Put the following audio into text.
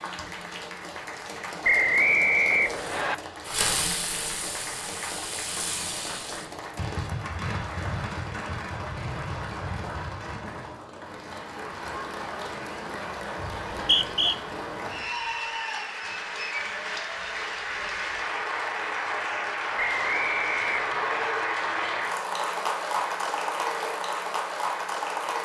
(no speech)